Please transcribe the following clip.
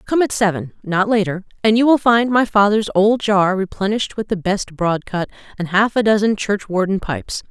Come at 7, not later, and you will find my father's old jar replenished with the best broadcut and 6 churchwarden pipes.